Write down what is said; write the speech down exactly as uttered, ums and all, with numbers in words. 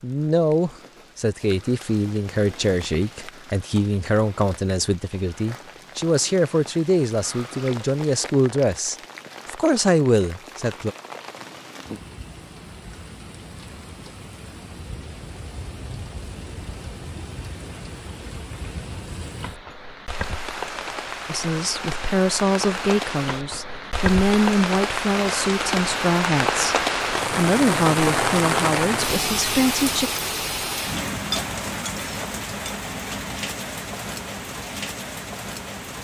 "No," said Katie, feeling her chair shake, and heaving her own countenance with difficulty. "She was here for three days last week to make Johnny a school dress." "Of course I will," said Chloe. With parasols of gay colors, the men in white flannel suits and straw hats. Another hobby of Colonel Howard's was his fancy chick.